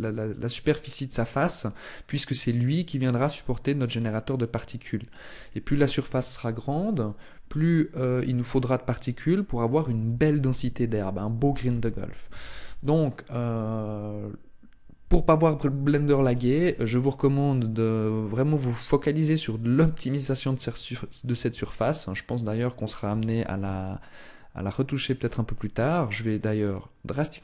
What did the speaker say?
la superficie de sa face, puisque c'est lui qui viendra supporter notre générateur de particules. Et plus la surface sera grande, plus il nous faudra de particules pour avoir une belle densité d'herbe, un beau green de golf. Donc, pour pas voir Blender laguer, je vous recommande de vraiment vous focaliser sur l'optimisation de cette surface. Je pense d'ailleurs qu'on sera amené à la retoucher peut-être un peu plus tard. Je vais d'ailleurs drastiquement